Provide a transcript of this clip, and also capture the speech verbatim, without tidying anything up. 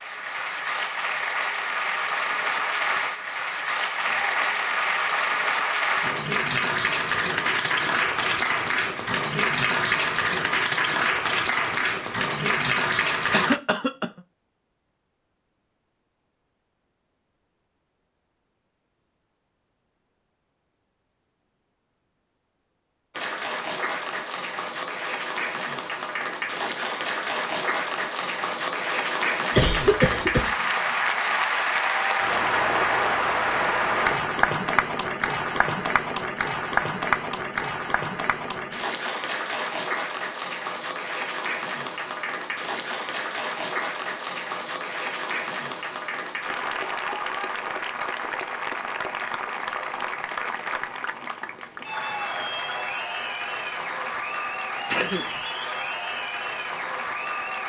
(no speech)